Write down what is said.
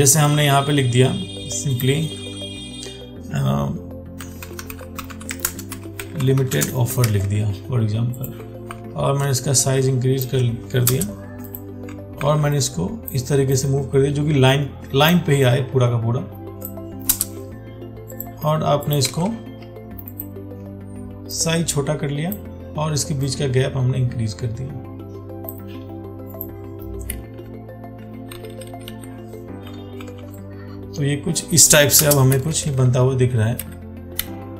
जैसे हमने यहाँ पे लिख दिया सिंपली लिमिटेड ऑफर लिख दिया फॉर एग्जांपल, और मैंने इसका साइज इंक्रीज कर दिया और मैंने इसको इस तरीके से मूव कर दिया जो कि लाइन पे ही आए पूरा का पूरा। और आपने इसको साइज छोटा कर लिया और इसके बीच का गैप हमने इंक्रीज कर दिया। तो ये कुछ इस टाइप से अब हमें कुछ बनता हुआ दिख रहा है।